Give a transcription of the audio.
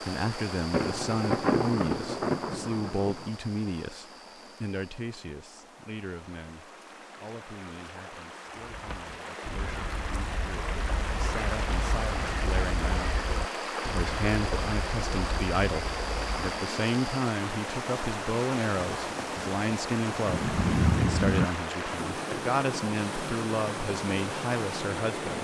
And after them the son of Oeneus slew bold Itomeneus and Artasius, leader of men, all of whom the inhabitants still honored at the worship of Jupiter, sat up in silence glaring round, for his hands were unaccustomed to be idle, and at the same time he took up his bow and arrows, his lion-skin and club, and started on his return. The goddess nymph through love has made Hylas her husband,